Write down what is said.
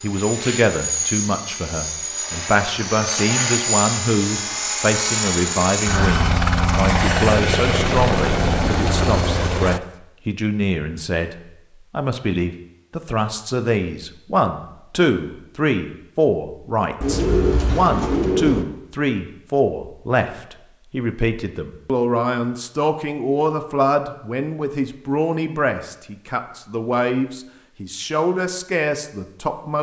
He was altogether too much for her, and Bathsheba seemed as one who, facing a reviving wind, finds it blow so strongly that it stops the breath. He drew near and said, "I must believe. The thrusts are these: 1, 2, 3, 4, right. 1, 2, 3, 4, left." He repeated them. Orion, stalking o'er the flood, when with his brawny breast he cuts the waves, his shoulder scarce the topmost